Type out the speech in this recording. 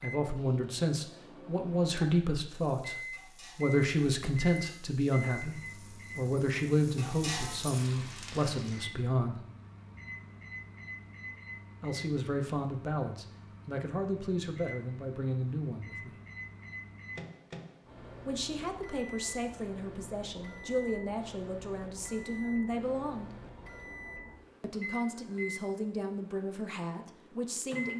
I've often wondered since, what was her deepest thought? Whether she was content to be unhappy, or whether she lived in hope of some blessedness beyond. Elsie was very fond of ballads, and I could hardly please her better than by bringing a new one with me. When she had the papers safely in her possession, Julia naturally looked around to see to whom they belonged. Kept in constant use holding down the brim of her hat, which seemed